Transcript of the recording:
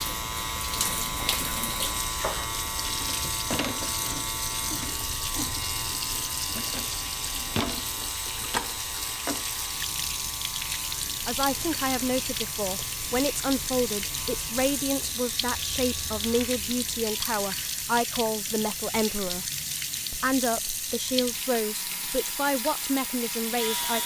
As I think I have noted before, when it's unfolded, its radiance was that shape of mingled beauty and power I call the Metal Emperor. And up, the shield rose, which by what mechanism raised I